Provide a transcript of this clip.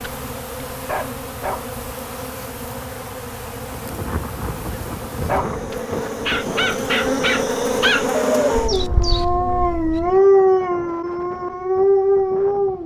(no speech)